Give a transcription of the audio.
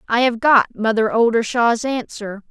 I have got Mother Oldershaw's answer.